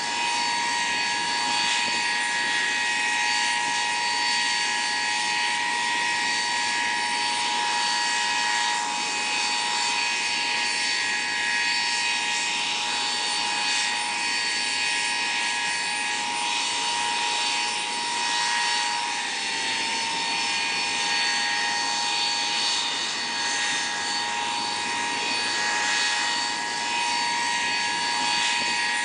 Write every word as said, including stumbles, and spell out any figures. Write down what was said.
(no speech)